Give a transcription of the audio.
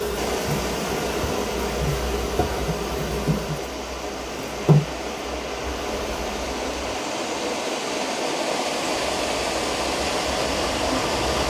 (no speech)